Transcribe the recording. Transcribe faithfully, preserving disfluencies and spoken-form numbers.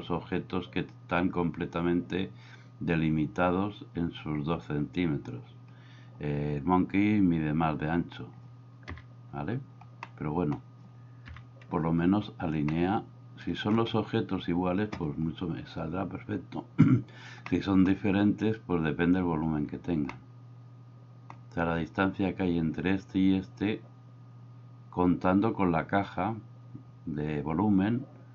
objetos que están completamente delimitados en sus dos centímetros. Eh, el Monkey mide más de ancho, ¿vale? Pero bueno, por lo menos alinea. Si son los objetos iguales, pues mucho me saldrá perfecto. Si son diferentes, pues depende del volumen que tengan. O sea, la distancia que hay entre este y este, contando con la caja de volumen,